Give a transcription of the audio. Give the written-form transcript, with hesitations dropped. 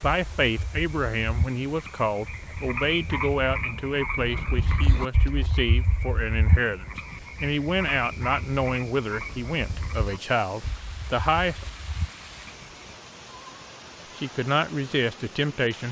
By faith Abraham, when he was called, obeyed to go out into a place which he was to receive for an inheritance. And he went out not knowing whither he went. Of a child, she could not resist the temptation